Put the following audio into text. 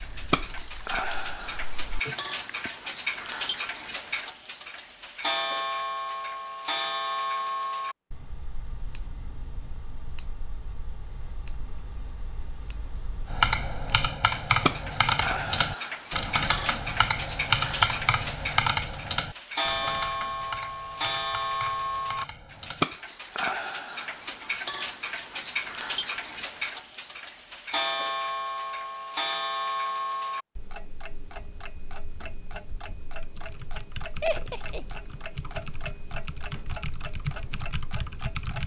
(no speech)